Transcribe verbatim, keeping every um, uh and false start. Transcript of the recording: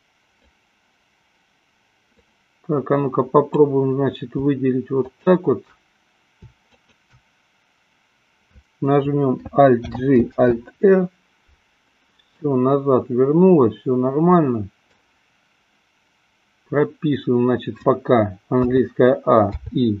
Так, а ну-ка попробуем, значит, выделить вот так вот. Нажмем Alt-G, Alt-R. Все, назад вернулось, все нормально. Прописываем, значит, пока английское А и